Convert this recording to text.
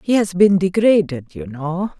He has been degraded, you know.